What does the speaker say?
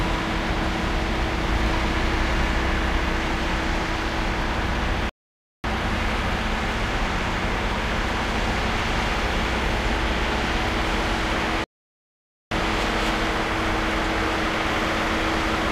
(no speech)